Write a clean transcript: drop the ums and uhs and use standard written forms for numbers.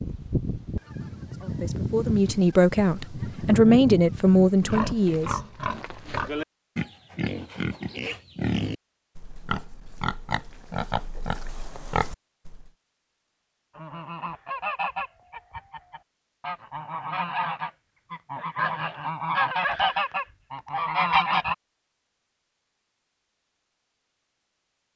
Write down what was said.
Office before the mutiny broke out, and remained in it for more than 20 years.